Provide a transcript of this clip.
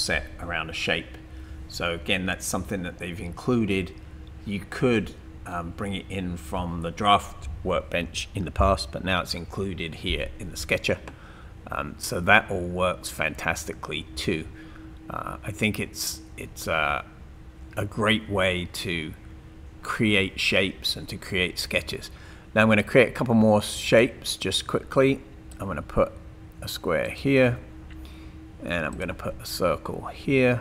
set around a shape. So again, that's something that they've included. You could bring it in from the draft workbench in the past, but now it's included here in the Sketcher. So that all works fantastically too. I think it's a great way to create shapes and to create sketches. Now I'm going to create a couple more shapes just quickly. I'm going to put a square here, and I'm going to put a circle here.